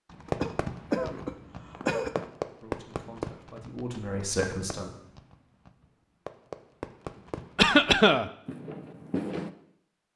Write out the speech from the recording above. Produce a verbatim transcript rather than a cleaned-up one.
brought in contact by the ordinary circumstance.